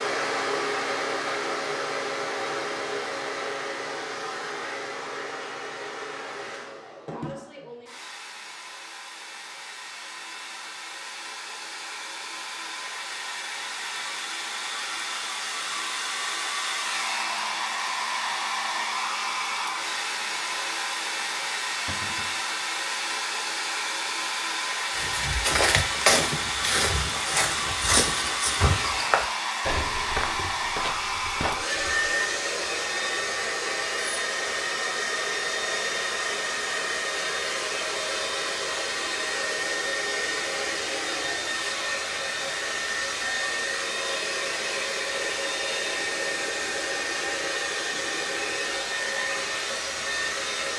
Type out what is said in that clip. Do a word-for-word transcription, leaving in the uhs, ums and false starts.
(no speech)